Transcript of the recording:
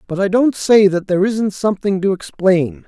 But I don't say that there isn't something to explain.